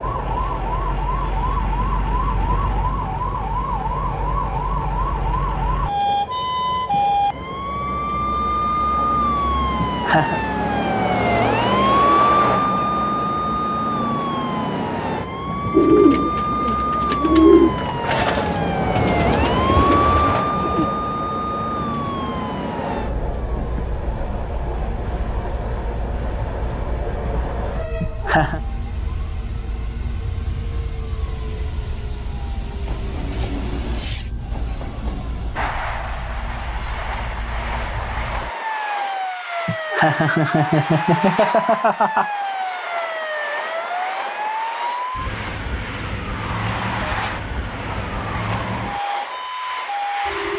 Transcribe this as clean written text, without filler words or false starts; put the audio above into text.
(no speech)